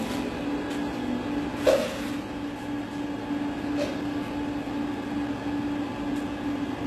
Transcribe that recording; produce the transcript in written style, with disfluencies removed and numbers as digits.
(no speech)